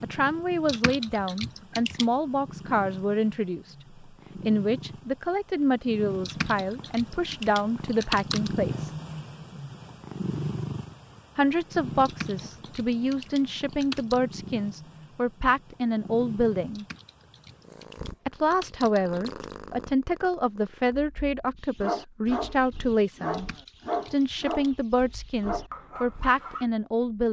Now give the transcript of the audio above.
A tramway was laid down, and small box cars were introduced, in which the collected material was piled and pushed down to the packing place. Hundreds of boxes, to be used in shipping the bird skins, were packed in an old building. At last, however, a tentacle of the feather trade octopus reached out to Laysan.